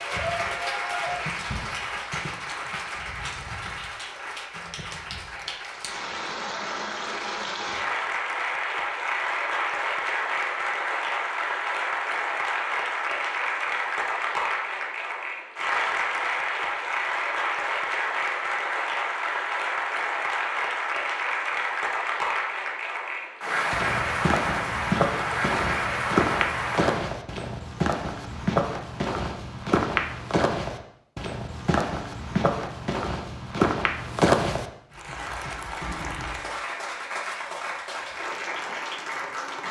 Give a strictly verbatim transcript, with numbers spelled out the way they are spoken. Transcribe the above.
(no speech)